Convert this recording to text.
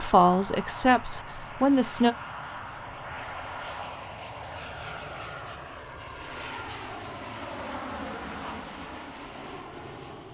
falls except when the snow